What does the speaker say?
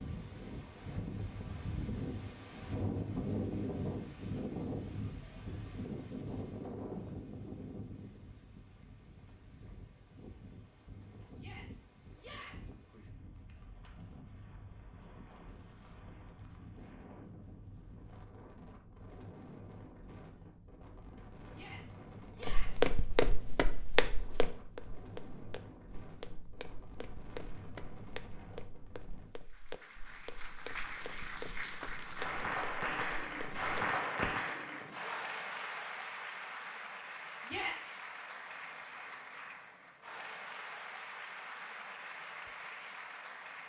Yes! Yes! Please. Yes! Yes! Yes!